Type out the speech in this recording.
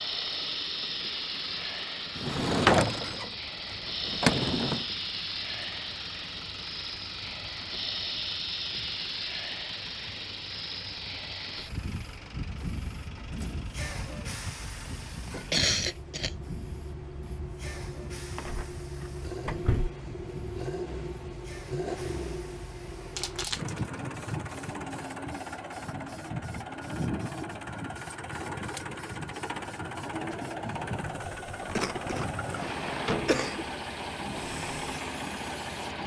(no speech)